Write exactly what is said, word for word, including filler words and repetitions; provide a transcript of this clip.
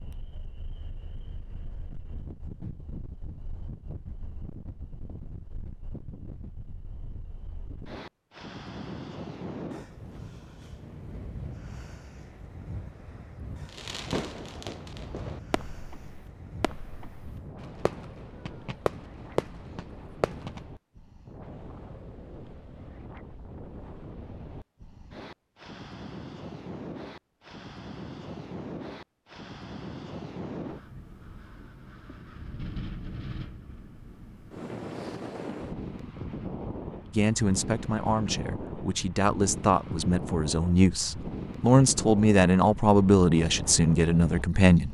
Began to inspect my armchair, which he doubtless thought was meant for his own use. Lawrence told me that in all probability I should soon get another companion.